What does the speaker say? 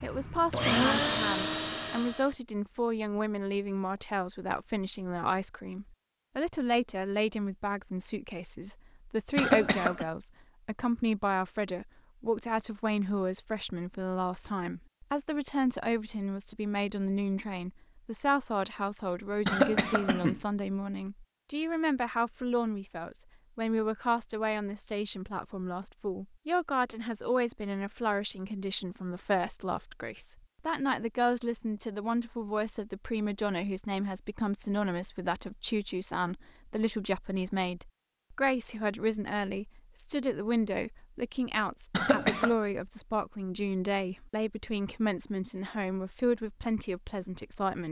It was passed from hand to hand, and resulted in 4 young women leaving Martell's without finishing their ice cream. A little later, laden with bags and suitcases, the 3 Oakdale girls, accompanied by Alfreda, walked out of Wayne Hoore's freshman for the last time. As the return to Overton was to be made on the noon train, the Southard household rose in good season on Sunday morning. Do you remember how forlorn we felt when we were cast away on the station platform last fall? Your garden has always been in a flourishing condition from the first, laughed Grace. That night the girls listened to the wonderful voice of the prima donna whose name has become synonymous with that of Choo-Choo-san, the little Japanese maid. Grace, who had risen early, stood at the window, looking out at the glory of the sparkling June day. Lay between commencement and home were filled with plenty of pleasant excitement.